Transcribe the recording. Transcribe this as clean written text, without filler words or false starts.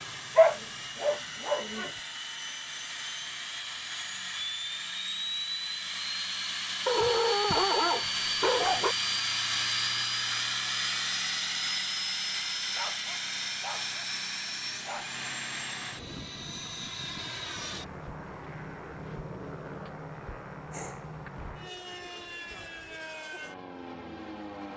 (no speech)